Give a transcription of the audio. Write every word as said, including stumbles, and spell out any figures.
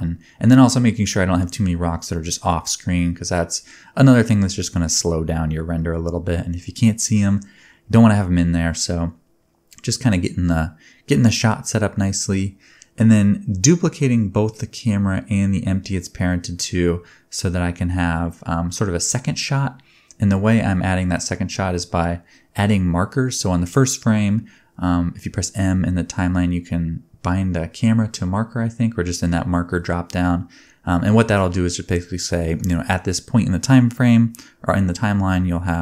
And then also making sure I don't have too many rocks that are just off screen, because that's another thing that's just going to slow down your render a little bit. And if you can't see them, you don't want to have them in there. So just kind of getting the, getting the shot set up nicely, and then duplicating both the camera and the empty it's parented to, so that I can have um, sort of a second shot. And the way I'm adding that second shot is by adding markers. So on the first frame, um, if you press M in the timeline, you can bind the camera to a marker, I think, or just in that marker drop down. Um, and what that'll do is just basically say, you know, at this point in the time frame or in the timeline, you'll have